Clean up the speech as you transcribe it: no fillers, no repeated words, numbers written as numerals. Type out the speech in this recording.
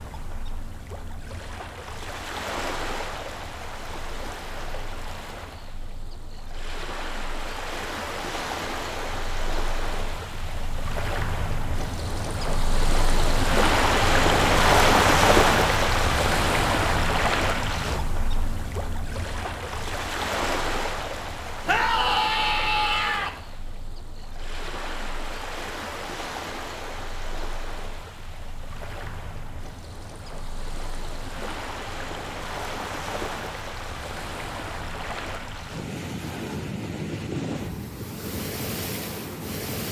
(no speech)